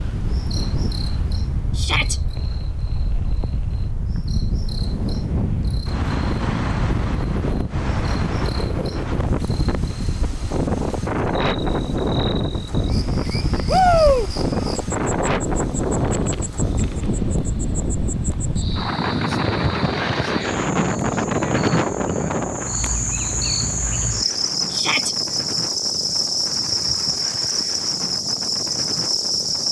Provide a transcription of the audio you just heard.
Shit!